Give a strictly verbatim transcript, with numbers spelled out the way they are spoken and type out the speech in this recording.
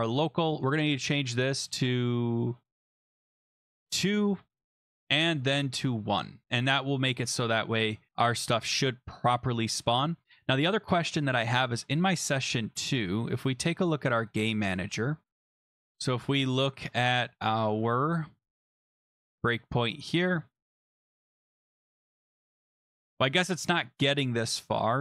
our local, we're going to need to change this to two and then to one. And that will make it so that way our stuff should properly spawn. Now, the other question that I have is in my session two, if we take a look at our game manager. So if we look at our breakpoint here, well, I guess it's not getting this far.